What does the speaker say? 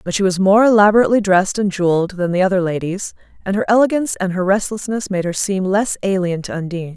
but she was more elaborately dressed and jeweled than the other ladies, and her elegance and her restlessness made her seem less alien to Undine.